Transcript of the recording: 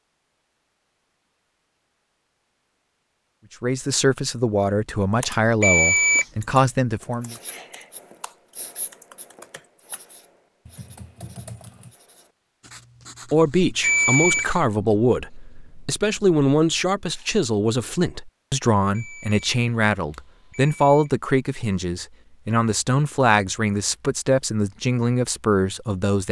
which raised the surface of the water to a much higher level and caused them to form. Or beech, a most carvable wood, especially when one's sharpest chisel was a flint. It was drawn, and a chain rattled, then followed the creak of hinges, and on the stone flags rang the footsteps and the jingling of spurs of those that